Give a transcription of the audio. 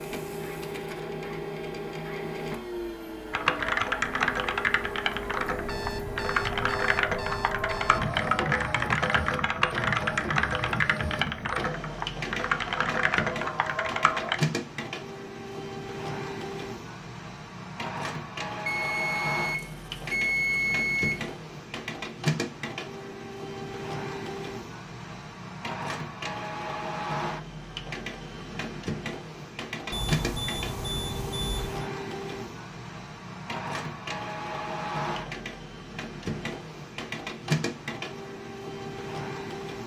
(no speech)